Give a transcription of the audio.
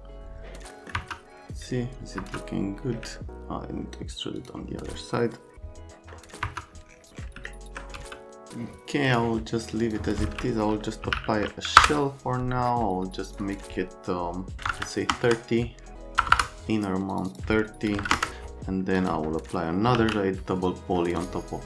See, is it looking good? I need to extrude it on the other side. Okay, I will just leave it as it is. I will just apply a shell for now. I'll just make it, let's say 30, inner mount 30, and then I will apply another double poly on top of